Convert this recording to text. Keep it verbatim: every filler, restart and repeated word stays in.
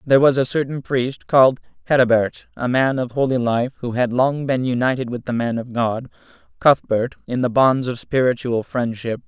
There was a certain priest called Heribert, a man of holy life, who had long been united with the man of God, Cuthbert, in the bonds of spiritual friendship.